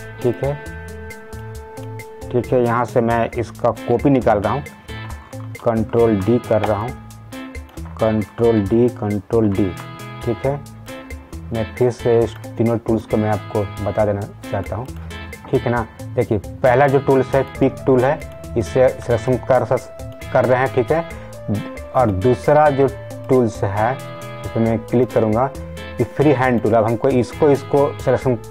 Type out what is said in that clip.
ठीक है। यहाँ से मैं इसका कॉपी निकाल रहा हूँ, कंट्रोल डी कर रहा हूँ, कंट्रोल डी। ठीक है, मैं फिर से इस तीनों टूल्स को मैं आपको बता देना चाहता हूँ। ठीक है ना, देखिए पहला जो टूल्स है पिक टूल है, इससे सिलेक्शन कर रहे हैं। ठीक है, और दूसरा जो टूल्स है इस पर मैं क्लिक करूँगा, ये फ्री हैंड टूल। अब हमको इसको सिलेक्शन